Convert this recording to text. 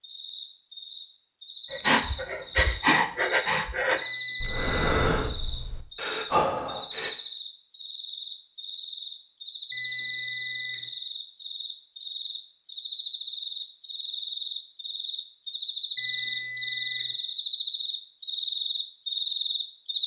(no speech)